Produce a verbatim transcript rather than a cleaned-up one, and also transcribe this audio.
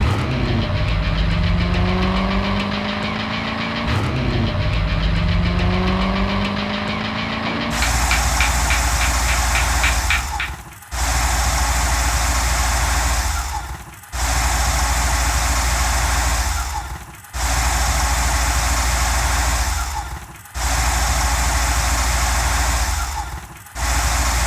(no speech)